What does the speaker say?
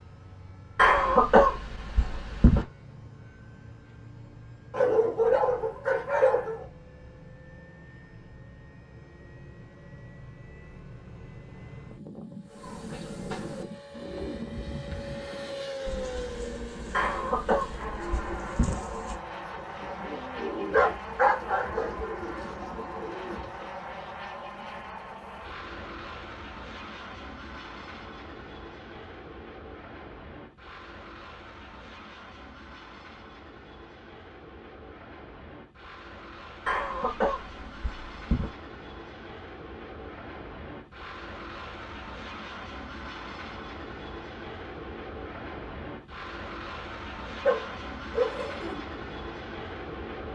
(no speech)